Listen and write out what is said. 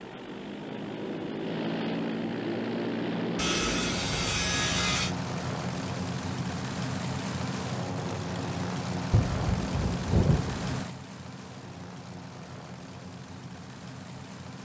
(no speech)